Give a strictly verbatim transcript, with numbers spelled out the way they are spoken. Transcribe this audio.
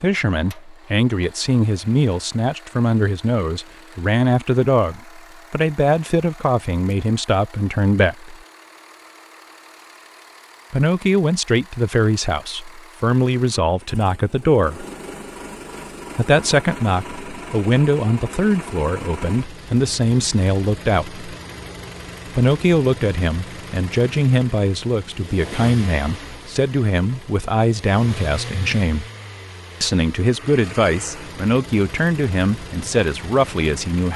fisherman, angry at seeing his meal snatched from under his nose, ran after the dog, but a bad fit of coughing made him stop and turn back. Pinocchio went straight to the fairy's house, firmly resolved to knock at the door. At that second knock, a window on the third floor opened, and the same snail looked out. Pinocchio looked at him, and judging him by his looks to be a kind man, said to him, with eyes downcast in shame. Listening to his good advice, Pinocchio turned to him and said as roughly as he knew